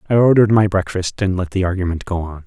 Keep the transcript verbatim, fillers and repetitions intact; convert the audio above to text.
I ordered my breakfast and let the argument go on.